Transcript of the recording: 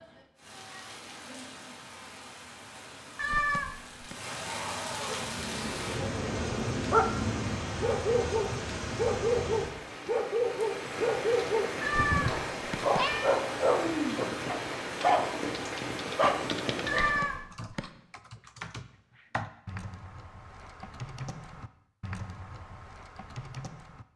(no speech)